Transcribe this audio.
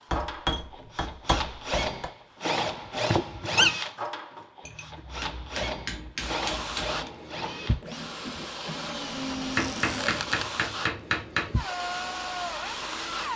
(no speech)